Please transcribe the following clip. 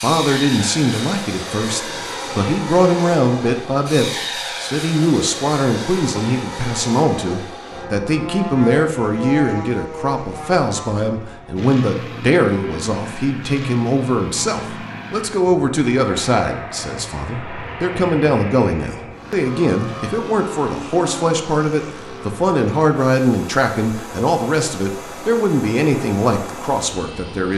Father didn't seem to like it at first, but he brought him round bit by bit. Said he knew a squatter in Queensland he could pass him on to, that they'd keep him there for a year and get a crop of fowls by him, and when the dairy was off, he'd take him over himself. "Let's go over to the other side," says Father. "They're coming down the gully now." Again, if it weren't for the horseflesh part of it, the fun in hard riding and trapping and all the rest of it, there wouldn't be anything like the crosswork that there is.